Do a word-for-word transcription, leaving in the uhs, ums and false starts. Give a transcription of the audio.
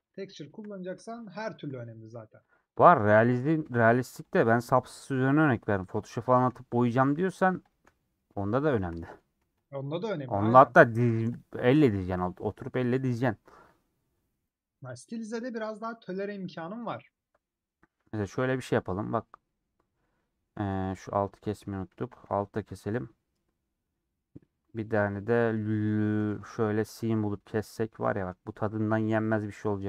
Texture kullanacaksan her türlü önemli zaten. Var realistik, realistik de ben sapsız üzerine örnek veririm. Photoshop falan atıp boyayacağım diyorsan onda da önemli. Onda da önemli. Onda hatta diz, elle dizeceksin. Oturup elle dizeceksin. Yani stilize'de biraz daha tolere imkanım var. Mesela şöyle bir şey yapalım. Bak. Ee, şu altı kesmeyi unuttuk. Altta keselim. Bir tane de şöyle sim bulup kessek var ya bak bu tadından yenmez bir şey olacak.